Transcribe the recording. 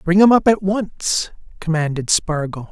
"Bring him up at once," commanded Spargo.